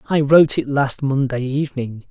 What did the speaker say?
I wrote it last Monday evening.